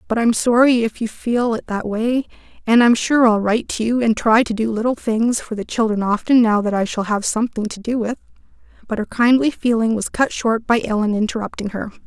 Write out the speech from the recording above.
but I'm sorry if you feel it that way, and I'm sure I'll write to you and try to do little things for the children often now that I shall have something to do with." But her kindly feeling was cut short by Ellen interrupting her.